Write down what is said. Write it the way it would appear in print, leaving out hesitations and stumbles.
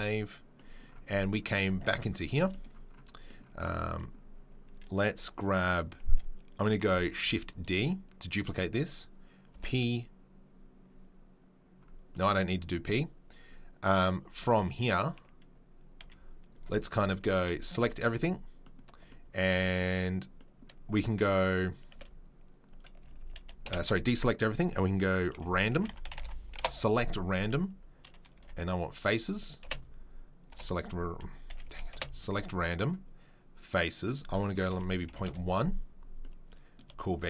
save, and we came back into here. Let's grab, I'm going to go Shift D to duplicate this. P, no, I don't need to do P. From here, let's kind of go select everything, and we can go, deselect everything, and we can go random, select random, and I want faces, select random, faces. I want to go maybe 0.1, cool,